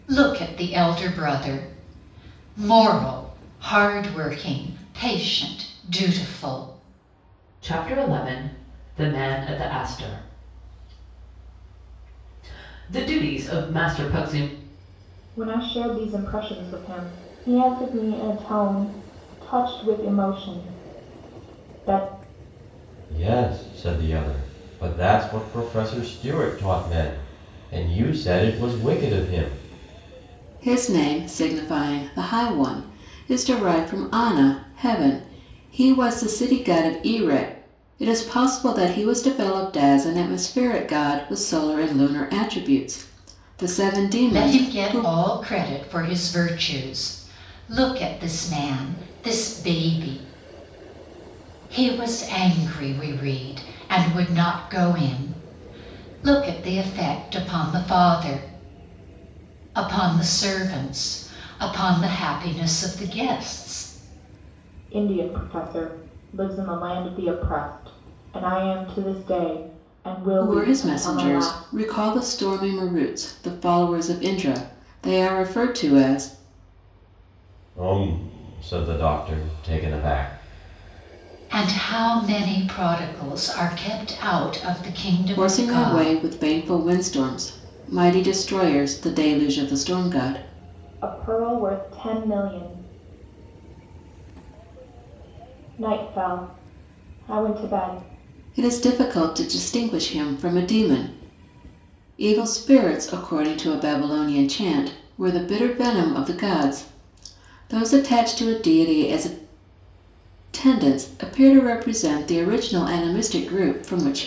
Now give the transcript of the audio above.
Look at the elder brother. Moral, hard-working, patient, dutiful. Chapter 11. The Man at the Astor. The duties of Master Puxi. When I shared these impressions with him, he answered me in a tone touched with emotion. Yes, said the other, but that's what Professor Stewart taught men, and you said it was wicked of him. His name, signifying the High One, is derived from Ana, heaven. He was the city god of Erech. It is possible that he was developed as an atmospheric god with solar and lunar attributes. The 7 demons... Let him get all credit for his virtues. Look at this man, this baby. He was angry, we read, and would not go in. Look at the effect upon the father, upon the servants, upon the happiness of the guests. Indian Professor lives in the land of the oppressed, and I am to this day, and will... Who were his messengers? Recall the stormy Maruts, the followers of Indra. They are referred to as... said the doctor, taken aback. And how many prodigals are kept out of the kingdom forcing of God? Their way with baneful windstorms, mighty destroyers, the deluge of the storm god. A pearl worth 10 million. Night fell. I went to bed. It is difficult to distinguish him from a demon. Evil spirits, according to a Babylonian chant, were the bitter venom of the gods. Those attached to a deity as attendants appear to represent the original animistic group from which